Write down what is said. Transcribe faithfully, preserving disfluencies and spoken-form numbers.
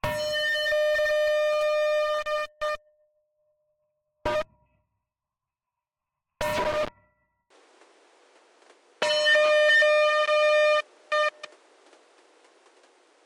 (no speech)